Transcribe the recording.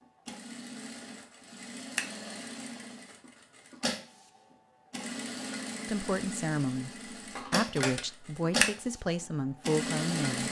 Important ceremony, after which the boy takes his place among full-grown men.